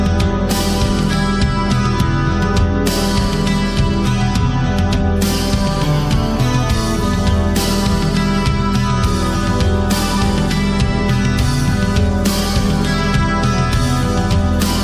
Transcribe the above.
(no speech)